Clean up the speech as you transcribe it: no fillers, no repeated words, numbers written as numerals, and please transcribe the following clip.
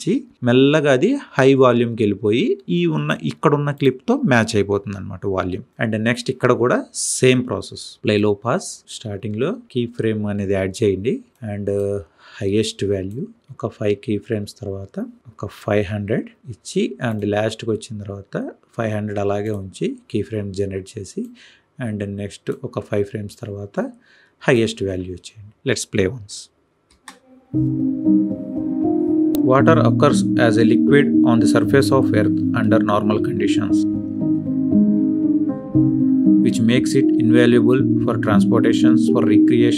మెల్లగా అది హై వాల్యూమ్కి వెళ్ళిపోయి ఇక్కడున్న క్లిప్తో మ్యాచ్ అయిపోతుంది అనమాట వాల్యూమ్. అండ్ నెక్స్ట్ ఇక్కడ కూడా సేమ్ ప్రాసెస్. ప్లే లో పాస్, స్టార్టింగ్లో కీ ఫ్రేమ్ అనేది యాడ్ చేయండి అండ్ హైయెస్ట్ వాల్యూ ఒక 5 కీ ఫ్రేమ్స్ తర్వాత ఒక 500 ఇచ్చి అండ్ లాస్ట్కి వచ్చిన తర్వాత 500 అలాగే ఉంచి కీ ఫ్రేమ్ జనరేట్ చేసి అండ్ నెక్స్ట్ ఒక 5 ఫ్రేమ్స్ తర్వాత హైయెస్ట్ వాల్యూ వచ్చేయండి. Let's play once. Water occurs as a liquid on the surface of Earth under normal conditions, which makes it invaluable for transportation, for recreation,